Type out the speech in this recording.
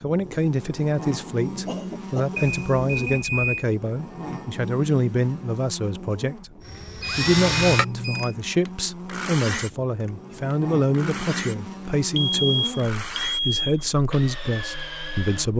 So when it came to fitting out his fleet for that enterprise against Maracaibo, which had originally been Levasseur's project, he did not want for either ships or men to follow him. He found him alone in the patio, pacing to and fro, his head sunk on his breast, invincible.